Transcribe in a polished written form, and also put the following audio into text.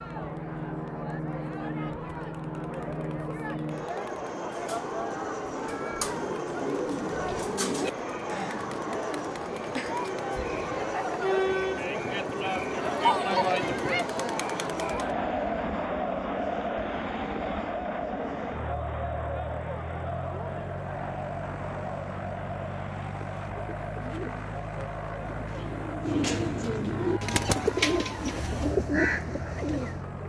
(no speech)